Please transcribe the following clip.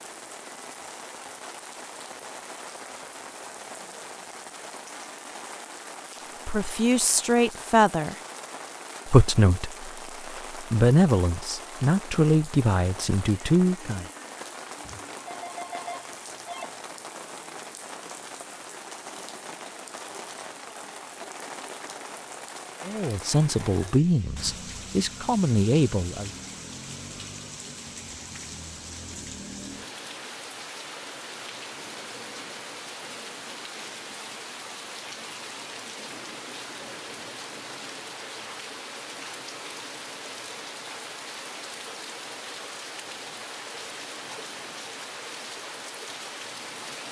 Profuse straight feather. Footnote: benevolence naturally divides into two kinds. All sensible beings is commonly able